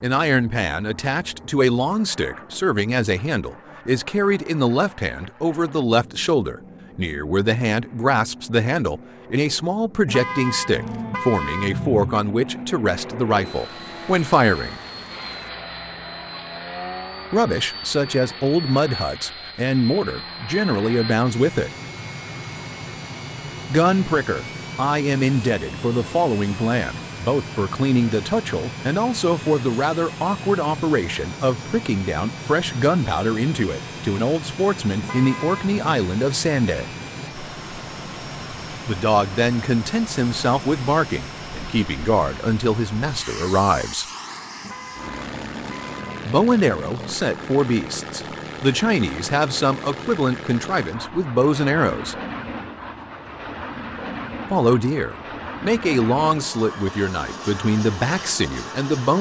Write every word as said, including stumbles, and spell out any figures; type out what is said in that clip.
An iron pan attached to a long stick serving as a handle is carried in the left hand over the left shoulder, near where the hand grasps the handle, in a small projecting stick, forming a fork on which to rest the rifle. When firing, rubbish such as old mud huts and mortar generally abounds with it. Gun pricker. I am indebted for the following plan, both for cleaning the touch hole and also for the rather awkward operation of pricking down fresh gunpowder into it, to an old sportsman in the Orkney island of Sanday. The dog then contents himself with barking and keeping guard until his master arrives. Bow and arrow set for beasts. The Chinese have some equivalent contrivance with bows and arrows. Follow deer. Make a long slit with your knife between the back sinew and the bone